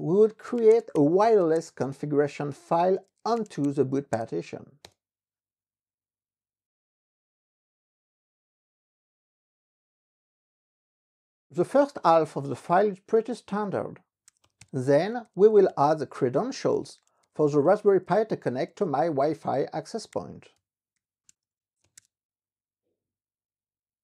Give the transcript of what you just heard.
we would create a wireless configuration file onto the boot partition. The first half of the file is pretty standard. Then we will add the credentials for the Raspberry Pi to connect to my Wi-Fi access point.